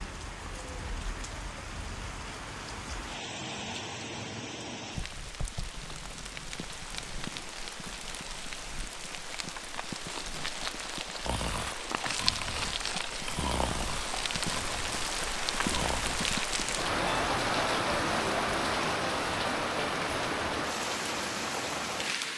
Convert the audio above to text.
(no speech)